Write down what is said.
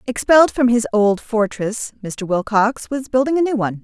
Expelled from his old fortress, Mr. Wilcox was building a new one.